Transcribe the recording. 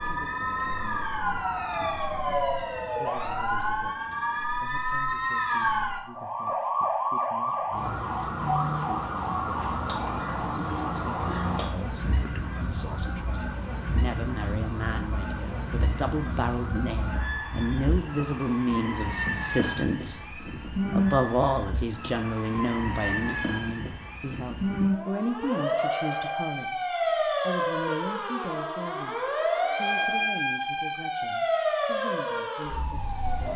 Well, I know this is actually. I had found myself being with a heart that could not rest until John brought me back to England. Some good sausages. Never marry a man, my dear, with a double-barreled name and no visible means of subsistence. Above all, if he's generally known by a nickname, Help, or anything else you choose to call it. I would remain in Kildare for a week, till you could arrange with your Gretchen, presumably when sophisticated.